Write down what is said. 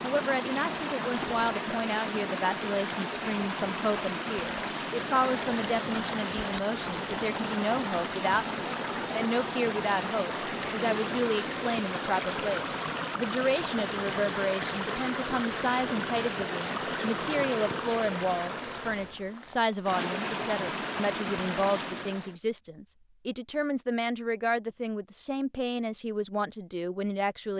However, I do not think it worthwhile to point out here the vacillation springing from hope and fear. It follows from the definition of these emotions that there can be no hope without fear, and no fear without hope, as I would duly explain in the proper place. The duration of the reverberation depends upon the size and height of the room, the material of floor and wall, furniture, size of audience, etc. Much as it involves the thing's existence. It determines the man to regard the thing with the same pain as he was wont to do when it actually